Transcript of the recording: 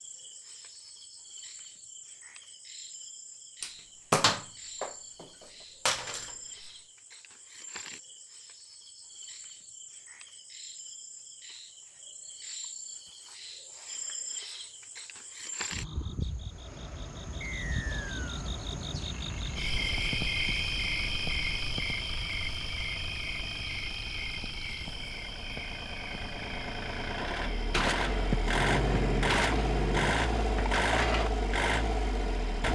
(no speech)